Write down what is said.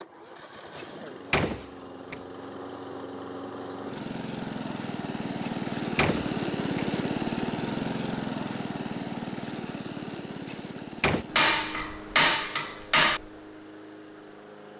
(no speech)